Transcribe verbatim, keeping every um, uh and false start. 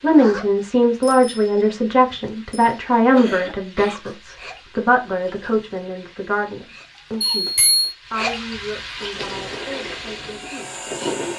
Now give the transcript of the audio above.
Leamington seems largely under subjection to that triumvirate of despots, the butler, the coachman, and the gardener. All these looks and died